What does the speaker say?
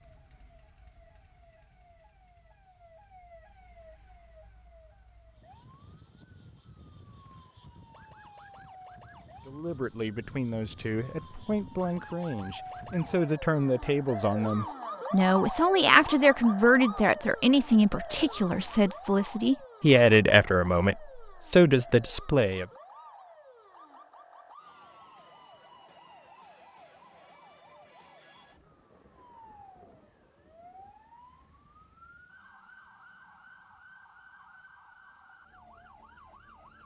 Deliberately between those two at point-blank range, and so to turn the tables on them. No, it's only after they're converted that they're anything in particular, said Felicity. He added after a moment, so does the display of...